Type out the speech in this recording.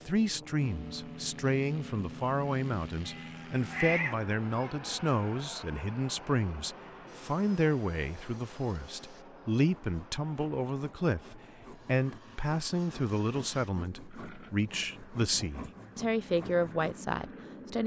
3 streams, straying from the faraway mountains and fed by their melted snows and hidden springs, find their way through the forest, leap and tumble over the cliff, and, passing through the little settlement, reach the sea. Solitary figure of Whiteside, standing